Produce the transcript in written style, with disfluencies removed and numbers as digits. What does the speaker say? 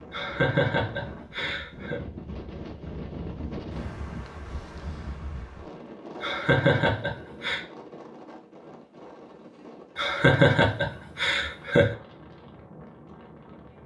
(no speech)